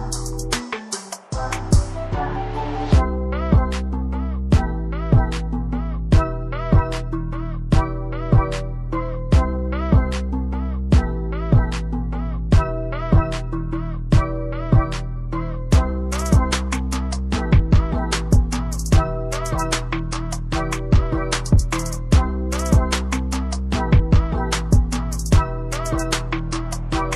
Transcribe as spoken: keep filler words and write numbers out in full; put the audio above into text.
(no speech)